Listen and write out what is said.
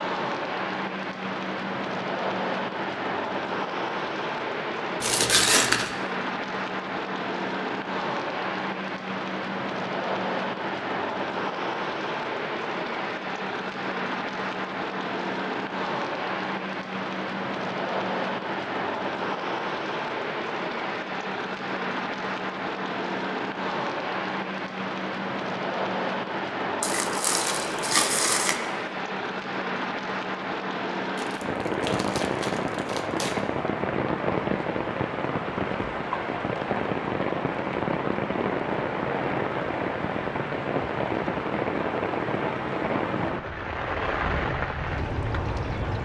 (no speech)